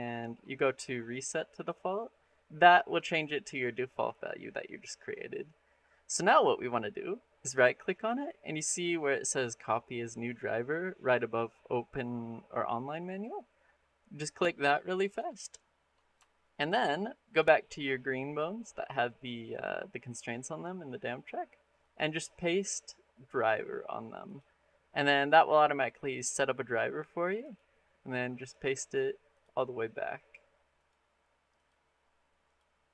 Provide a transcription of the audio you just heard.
and you go to reset to default, that will change it to your default value that you just created. So now what we want to do is right click on it, and you see where it says copy as new driver right above open or online manual. Just click that really fast. And then go back to your green bones that have the constraints on them in the dump track, and just paste driver on them. And then that will automatically set up a driver for you. And then just paste it all the way back.